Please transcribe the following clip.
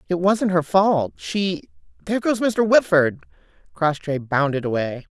It wasn't her fault. There goes Mr. Whitford. Crossjay bounded away.